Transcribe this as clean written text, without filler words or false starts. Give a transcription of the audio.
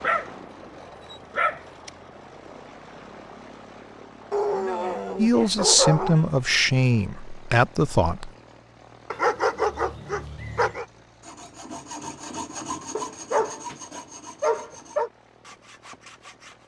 Feels a symptom of shame at the thought